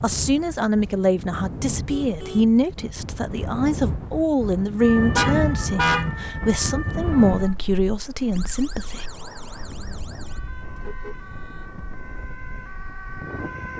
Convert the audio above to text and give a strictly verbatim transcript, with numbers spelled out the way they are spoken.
As soon as Anna Mikhaïlovna had disappeared, he noticed that the eyes of all in the room turned to him with something more than curiosity and sympathy.